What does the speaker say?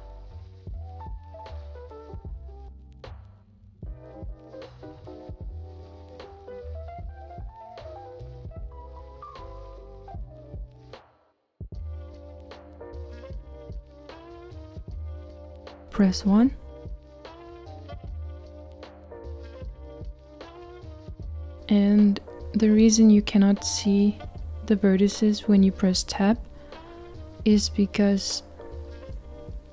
Press 1. And the reason you cannot see the vertices when you press tab is because